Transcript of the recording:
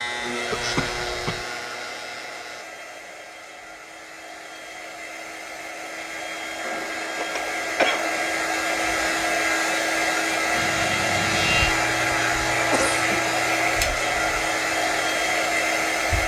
(no speech)